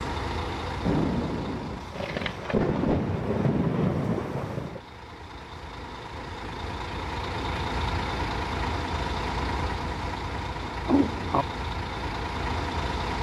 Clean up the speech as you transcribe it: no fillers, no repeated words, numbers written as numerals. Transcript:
(no speech)